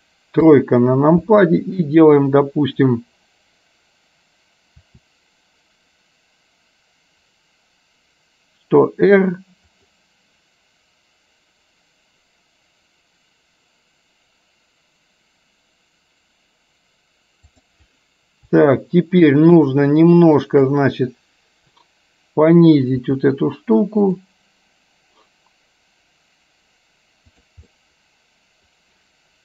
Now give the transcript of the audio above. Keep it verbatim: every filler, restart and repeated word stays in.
Тройка на нампаде и делаем, допустим, сто эр. Так, теперь нужно немножко, значит, понизить вот эту штуку.